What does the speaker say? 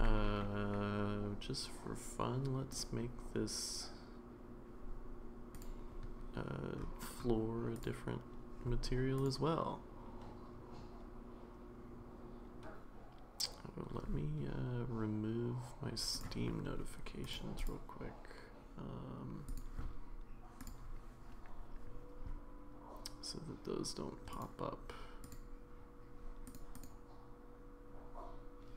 Just for fun, let's make this floor a different material as well. Let me remove my Steam notifications real quick. So that those don't pop up.